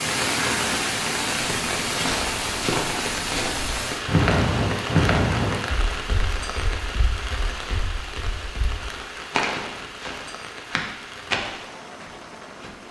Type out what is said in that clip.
(no speech)